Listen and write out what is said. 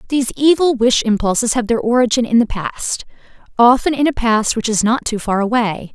These evil wish impulses have their origin in the past, often in a past which is not too far away.